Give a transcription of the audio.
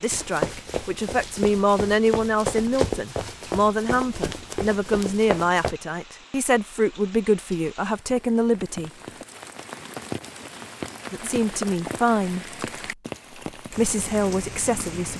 This strike, which affects me more than anyone else in Milton, more than Hamper, never comes near my appetite. He said fruit would be good for you. I have taken the liberty. It seemed to me fine. Mrs. Hale was excessively surprised.